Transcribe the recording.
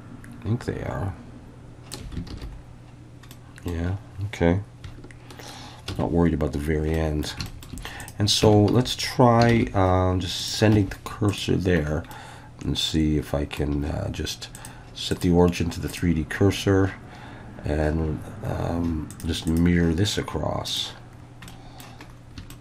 I think they are. Yeah, okay. Not worried about the very end. And so let's try just sending the cursor there and see if I can just set the origin to the 3D cursor and just mirror this across.